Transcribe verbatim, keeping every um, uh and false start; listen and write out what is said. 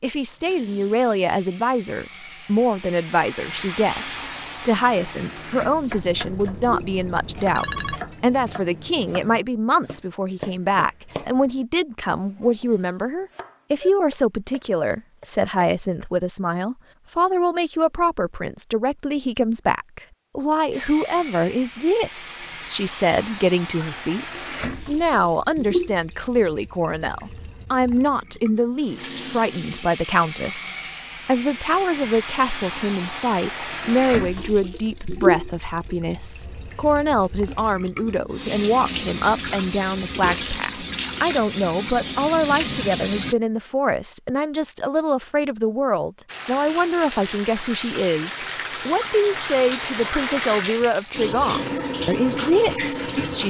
If he stayed in Euralia as advisor, more than advisor, she guessed, to Hyacinth, her own position would not be in much doubt. And as for the king, it might be months before he came back, and when he did come, would he remember her? "If you are so particular," said Hyacinth with a smile, "father will make you a proper prince directly he comes back." "Why, whoever is this?" she said, getting to her feet. "Now, understand clearly, Coronel. I'm not in the least frightened by the Countess." As the towers of the castle came in sight, Merriwig drew a deep breath of happiness. Coronel put his arm in Udo's and walked him up and down the flagged path. "I don't know, but all our life together has been in the forest, and I'm just a little afraid of the world. Now I wonder if I can guess who she is. What do you say to the Princess Elvira of Tregong?" "Where is this?" she